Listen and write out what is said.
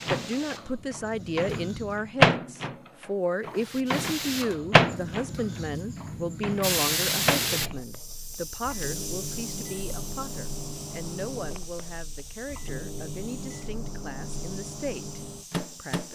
But do not put this idea into our heads. For if we listen to you, the husbandman will be no longer a husbandman. The potter will cease to be a potter, and no one will have the character of any distinct class in the state. Practice.